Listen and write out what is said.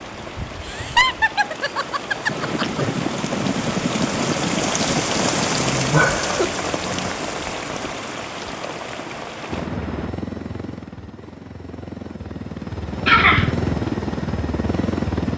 (no speech)